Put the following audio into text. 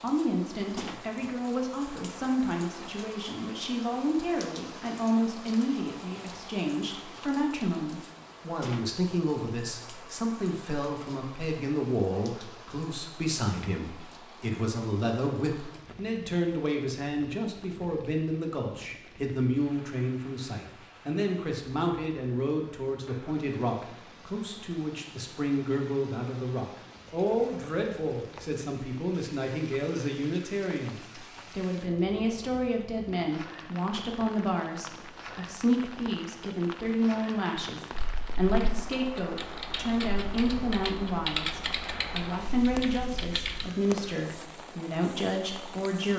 On the instant, every girl was offered some kind of situation which she voluntarily and almost immediately exchanged for matrimony. While he was thinking over this, something fell from a peg in the wall close beside him. It was a leather whip. Ned turned to wave his hand just before a bend in the gulch hid the mule train from sight, and then Chris mounted and rode towards the pointed rock, close to which the spring gurgled out of the rock. "Oh, dreadful," said some people. "Miss Nightingale is a Unitarian." There would have been many a story of dead men washed upon the bars, of sneak thieves given 39 lashes, and like the scapegoat turned out into the mountain wilds, a rough and ready justice administered without judge or jury.